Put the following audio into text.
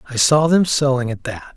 I saw them selling at that.